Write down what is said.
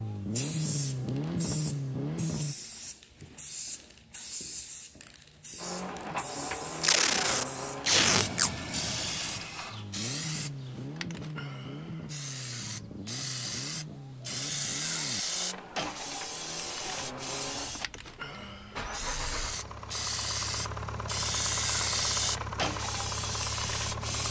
(no speech)